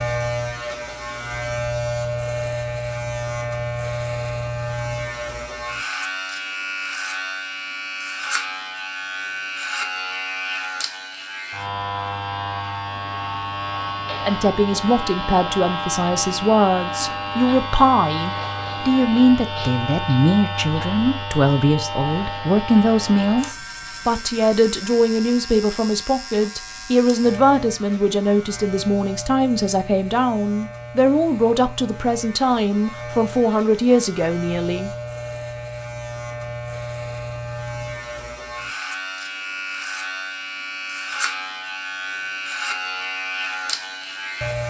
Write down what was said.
And tapping is not impaired to emphasize his words. You repine. Do you mean that they let mere children, 12 years old, work in those mills? But, he added, drawing a newspaper from his pocket, here is an advertisement which I noticed in this morning's Times as I came down. They're all brought up to the present time, from 400 years ago nearly.